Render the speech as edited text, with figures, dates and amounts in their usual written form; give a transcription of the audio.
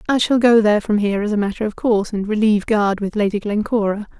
I shall go there from here as a matter of course, and relieve guard with Lady Glencora.